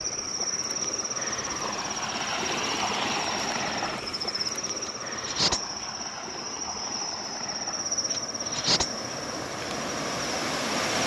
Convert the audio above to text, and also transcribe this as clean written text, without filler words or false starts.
(no speech)